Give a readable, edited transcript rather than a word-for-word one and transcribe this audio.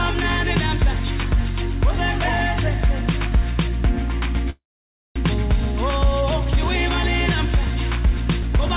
(no speech)